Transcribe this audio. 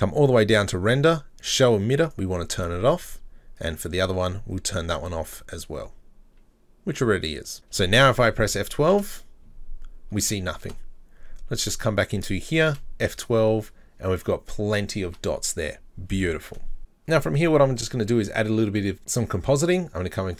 Come all the way down to render, show emitter, we want to turn it off. And for the other one, we'll turn that one off as well, which already is. So now if I press F12, we see nothing. Let's just come back into here, F12, and we've got plenty of dots there. Beautiful. Now from here, what I'm just going to do is add a little bit of some compositing. I'm going to come